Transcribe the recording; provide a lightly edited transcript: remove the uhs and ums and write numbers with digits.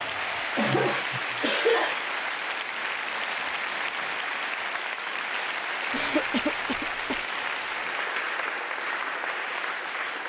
(no speech)